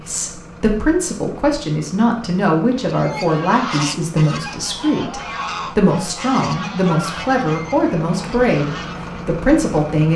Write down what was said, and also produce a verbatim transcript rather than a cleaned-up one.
The principal question is not to know which of our four lackeys is the most discreet, the most strong, the most clever, or the most brave. The principal thing